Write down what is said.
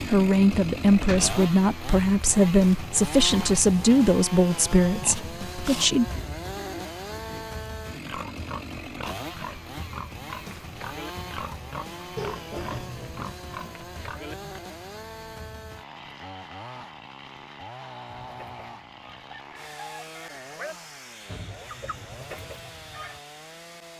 Her rank of empress would not perhaps have been sufficient to subdue those bold spirits, but she...